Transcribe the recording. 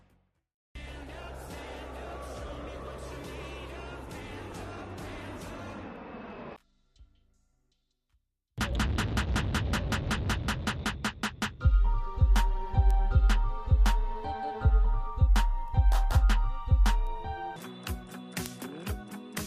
(no speech)